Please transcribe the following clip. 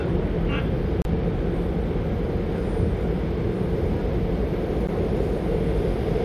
(no speech)